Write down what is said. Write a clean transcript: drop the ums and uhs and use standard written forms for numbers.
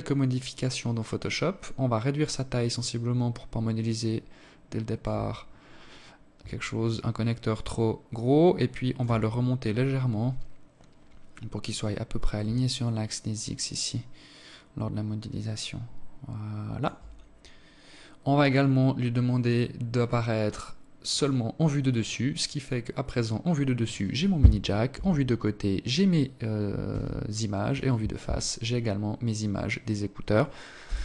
Quelques modifications dans Photoshop. On va réduire sa taille sensiblement pour ne pas modéliser dès le départ un connecteur trop gros, et puis on va le remonter légèrement pour qu'il soit à peu près aligné sur l'axe des X ici lors de la modélisation. Voilà. On va également lui demander d'apparaître seulement en vue de dessus, ce qui fait qu'à présent en vue de dessus j'ai mon mini jack, en vue de côté j'ai mes images, et en vue de face j'ai également mes images des écouteurs.